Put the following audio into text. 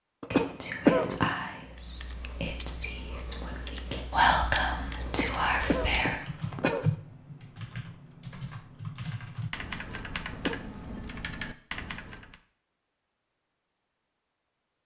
into its eyes, it sees what we can. Welcome to our fair.